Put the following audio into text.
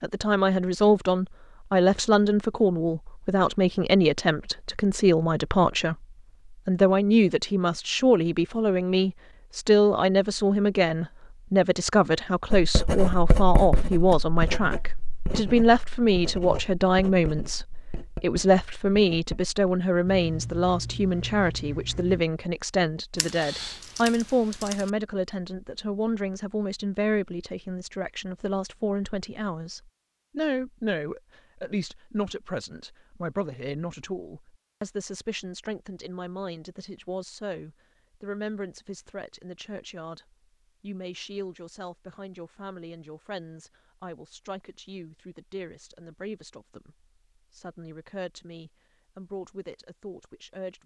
At the time I had resolved on, I left London for Cornwall without making any attempt to conceal my departure. And though I knew that he must surely be following me, still I never saw him again, never discovered how close or how far off he was on my track. It had been left for me to watch her dying moments. It was left for me to bestow on her remains the last human charity which the living can extend to the dead. I am informed by her medical attendant that her wanderings have almost invariably taken this direction for the last 24 hours. No, at least not at present. My brother here, not at all. As the suspicion strengthened in my mind that it was so, the remembrance of his threat in the churchyard, "You may shield yourself behind your family and your friends, I will strike at you through the dearest and the bravest of them," suddenly recurred to me, and brought with it a thought which urged